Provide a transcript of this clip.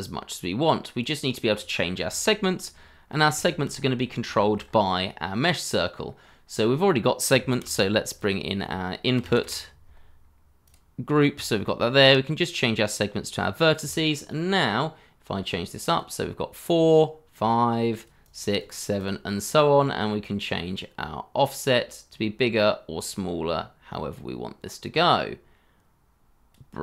as much as we want. We just need to be able to change our segments, and our segments are going to be controlled by our mesh circle. So we've already got segments, so let's bring in our input group. So we've got that there. We can just change our segments to our vertices, and now if I change this up, so we've got 4, 5, 6, 7, and so on, and we can change our offset to be bigger or smaller, however we want this to go.